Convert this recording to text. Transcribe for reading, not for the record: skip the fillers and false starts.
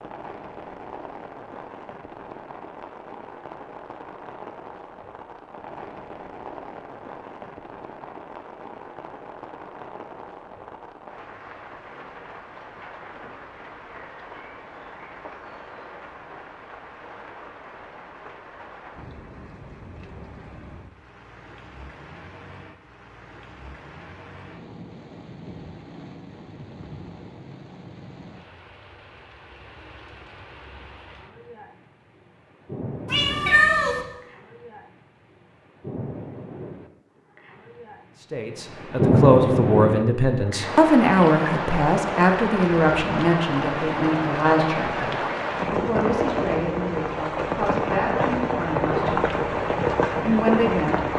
States at the close of the War of Independence. Half an hour had passed after the interruption mentioned at the end of the last chapter, before Mrs. Ray and Rachel crossed back to the farmhouse, and when they met,